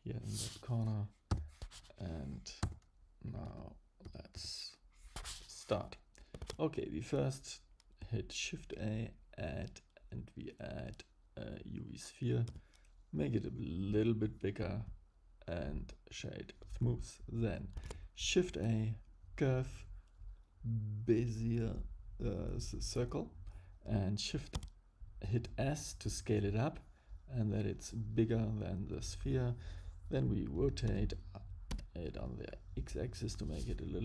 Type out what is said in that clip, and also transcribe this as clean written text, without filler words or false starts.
here in that corner. And now let's start. Okay, we first hit Shift A, add, and we add a UV sphere, make it a little bit bigger and shade smooth. Then Shift A, curve, Bezier circle, and hit S to scale it up and that it's bigger than the sphere. Then we rotate it on the x-axis to make it a little